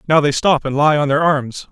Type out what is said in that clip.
Now they stop and lie on their arms.